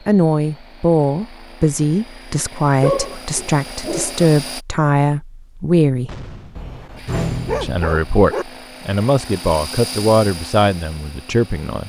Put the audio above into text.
annoy, bore, busy, disquiet, distract, disturb, tire, weary. Channel report. And a musket ball cut the water beside them with a chirping noise.